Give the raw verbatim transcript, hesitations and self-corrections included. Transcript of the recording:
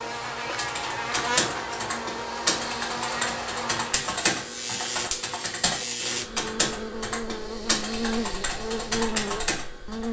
(no speech)